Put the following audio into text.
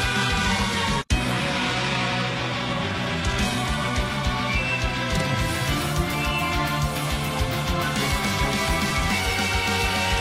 (no speech)